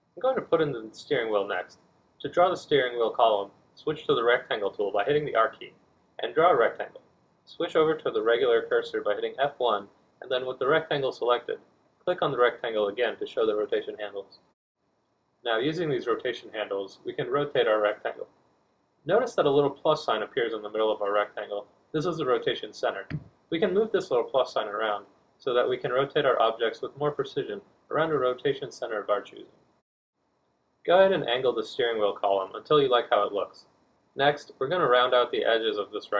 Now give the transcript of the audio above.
I'm going to put in the steering wheel next. To draw the steering wheel column, switch to the rectangle tool by hitting the R key, and draw a rectangle. Switch over to the regular cursor by hitting F1, and then with the rectangle selected, click on the rectangle again to show the rotation handles. Now, using these rotation handles, we can rotate our rectangle. Notice that a little plus sign appears in the middle of our rectangle. This is the rotation center. We can move this little plus sign around so that we can rotate our objects with more precision around a rotation center of our choosing. Go ahead and angle the steering wheel column until you like how it looks. Next, we're going to round out the edges of this rectangle.